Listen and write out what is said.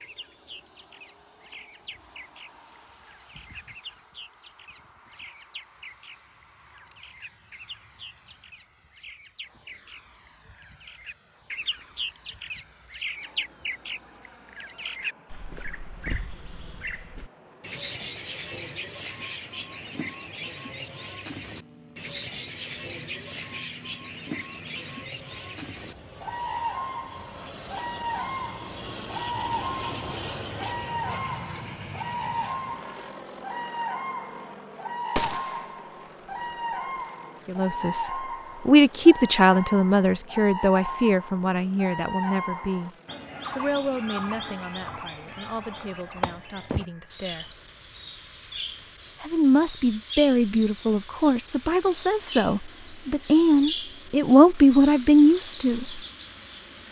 We to keep the child until the mother is cured, though I fear, from what I hear, that will never be. The railroad made nothing on that party, and all the tables were now stopped eating to stare. Heaven must be very beautiful, of course. The Bible says so. But, Anne, it won't be what I've been used to.